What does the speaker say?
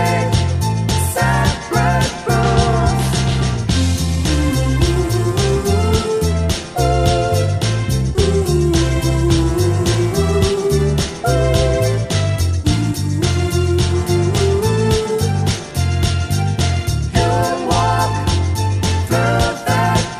(no speech)